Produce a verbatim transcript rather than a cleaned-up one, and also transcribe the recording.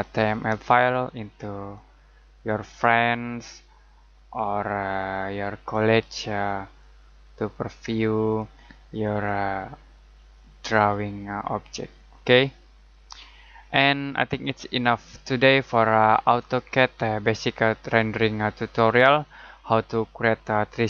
H T M L file into your friends or uh, your college uh, to preview your uh, drawing uh, object. Okay, and I think it's enough today for uh, AutoCAD uh, basic uh, rendering uh, tutorial, how to create a three